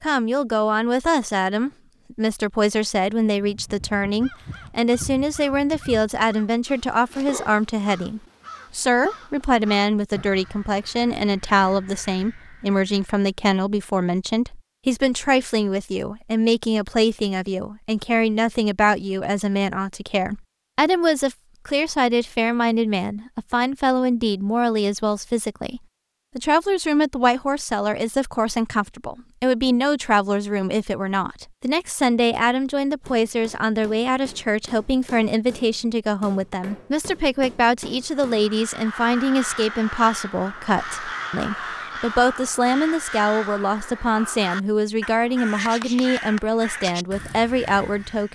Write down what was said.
"Come, you'll go on with us, Adam," Mr. Poyser said when they reached the turning, and as soon as they were in the fields, Adam ventured to offer his arm to Hetty. "Sir," replied a man with a dirty complexion and a towel of the same, emerging from the kennel before mentioned. "He's been trifling with you, and making a plaything of you, and caring nothing about you as a man ought to care." Adam was a clear-sighted, fair-minded man, a fine fellow indeed, morally as well as physically. The traveler's room at the White Horse Cellar is of course uncomfortable. It would be no traveler's room if it were not. The next Sunday, Adam joined the Poysers on their way out of church, hoping for an invitation to go home with them. Mr. Pickwick bowed to each of the ladies, and finding escape impossible, cut. But both the slam and the scowl were lost upon Sam, who was regarding a mahogany umbrella stand with every outward token